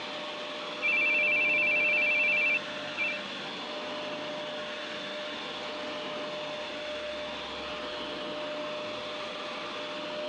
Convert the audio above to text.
(no speech)